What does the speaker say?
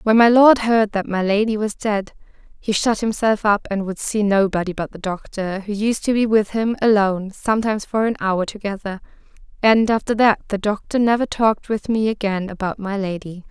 When my lord heard that my lady was dead, he shut himself up and would see nobody but the doctor, who used to be with him alone, sometimes for an hour together. And after that the doctor never talked with me again about my lady.